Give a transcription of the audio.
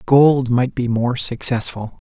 gold might be more successful.